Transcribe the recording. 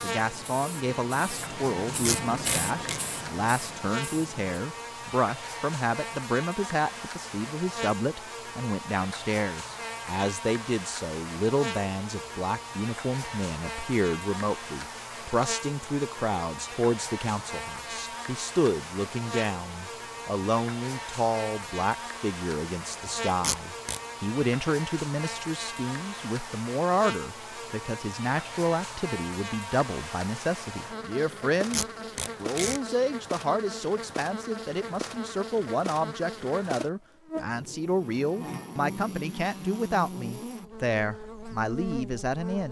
Gaston gave a last twirl to his mustache, last turn to his hair, brushed from habit the brim of his hat with the sleeve of his doublet, and went downstairs. As they did so, little bands of black uniformed men appeared remotely, thrusting through the crowds towards the council house. He stood looking down, a lonely, tall, black figure against the sky. He would enter into the minister's schemes with the more ardor, because his natural activity would be doubled by necessity. Dear friend, Troll's age, the heart is so expansive that it must encircle one object or another, fancied or real. My company can't do without me. There, my leave is at an end.